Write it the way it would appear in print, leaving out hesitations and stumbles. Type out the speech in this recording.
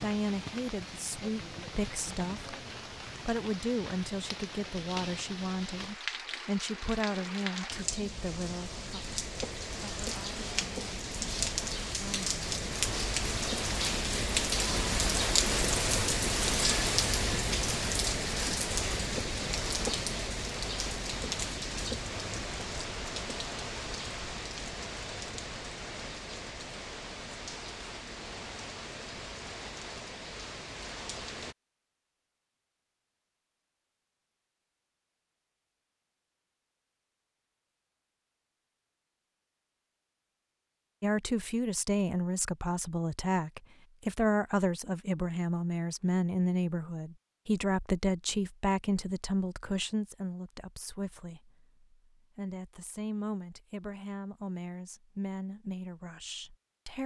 Diana hated the sweet, thick stuff, but it would do until she could get the water she wanted, and she put out her hand to take the little cup. They are too few to stay and risk a possible attack. If there are others of Ibrahim Omer's men in the neighborhood. He dropped the dead chief back into the tumbled cushions and looked up swiftly. And at the same moment, Ibrahim Omer's men made a rush.